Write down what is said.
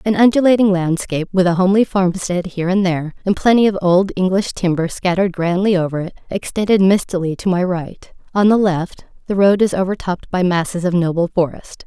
An undulating landscape with a homely farmstead here and there, and plenty of old English timber scattered grandly over it, extended mistily to my right. On the left, the road is overtopped by masses of noble forest.